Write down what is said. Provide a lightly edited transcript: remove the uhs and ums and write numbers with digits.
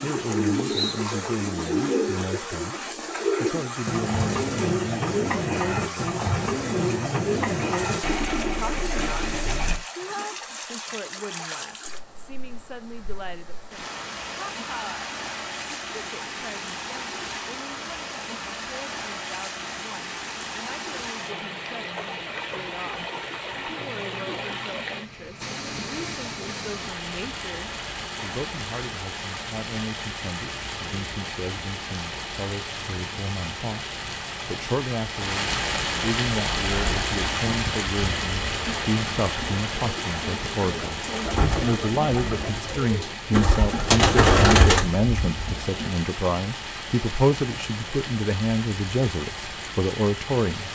Dito yung yung monster. Ito, video mo Talking of nonsense, his foot wouldn't laugh, seeming suddenly delighted at something. Ha! Look it, cried Miss Grancy. Only 1/100,000,000, and I could only give him 7 when he was straight off. Don't worry, Loaf, and show interest. We simply steal from nature. The broken-hearted husband not only consented to Vincent's residence in solitary Beaumanoir, but shortly afterwards, leaving that year as he had formed so brilliantly, he himself became a posthumous at the Oracle, and was delighted that, considering to himself the unfit management of such an enterprise, he proposed that it should be put into the hands of the Jesuits for the Oratorian.